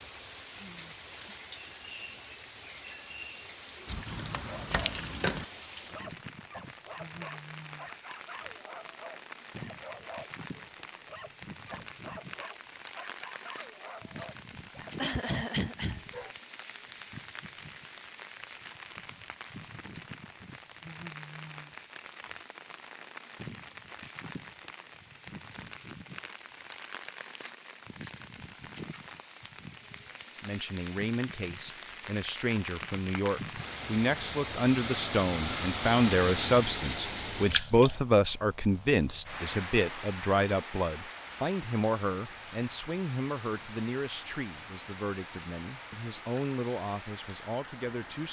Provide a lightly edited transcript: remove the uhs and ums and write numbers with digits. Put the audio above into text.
Mm. Mentioning Raymond Case and a stranger from New York. We next looked under the stone and found there a substance which both of us are convinced is a bit of dried up blood. Find him or her and swing him or her to the nearest tree, was the verdict of many. His own little office was altogether too